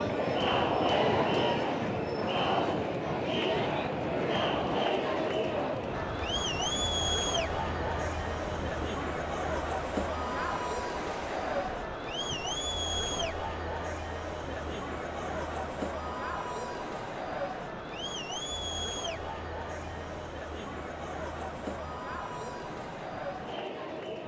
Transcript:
(no speech)